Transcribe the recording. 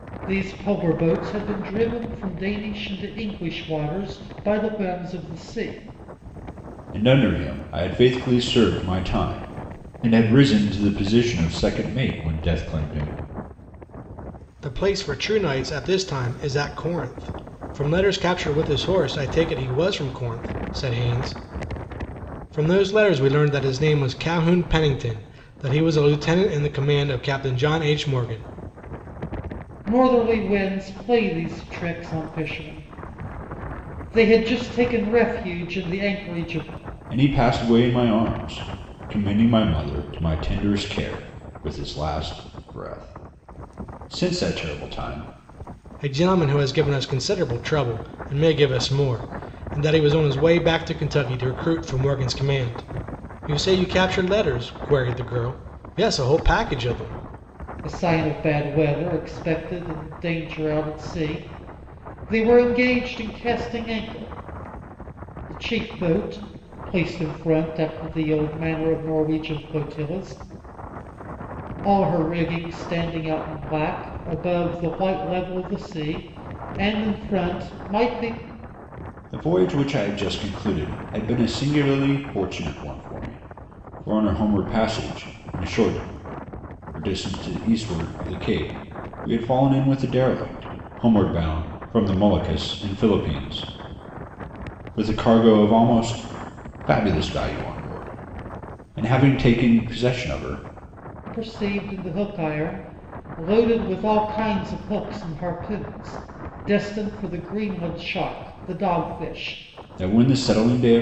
These power boats had been driven from Danish into English waters by the winds of the sea. And under him I had faithfully served my time, and had risen to the position of second mate when death claimed me. The place for true knights at this time is at Corinth. From letters captured with his horse, I take it he was from Corinth, said Haines. From those letters we learned that his name was Calhoun Pennington, that he was a lieutenant in the command of Captain John H. Morgan. Northerly winds play these tricks on fishermen. They had just taken refuge in the anchorage of... And he passed away in my arms, commending my mother to my tenderest care with his last breath. Since that terrible time, a gentleman who has given us considerable trouble, and may give us more, and that he was on his way back to Kentucky to recruit for Morgan's command. You say you captured letters? Queried the girl. Yes, a whole package of them. A sign of bad weather expected and danger out at sea. They were engaged in casting anchor. The chief boat, placed in front after the old manner of Norwegian flotillas, all her rigging standing out in black above the white level of the sea, and in front might be... The voyage which I had just concluded had been a singularly fortunate one for me, for on our homeward passage, in a short distance to the eastward of the Cape, we had fallen in with a derelict, homeward bound from the Moluccas and Philippines, with a cargo of almost fabulous value on board, and having taken possession of her, perceived in the hook iron, loaded with all kinds of hooks and harpoons, destined for the Greenland shark, the dogfish, that when the settling day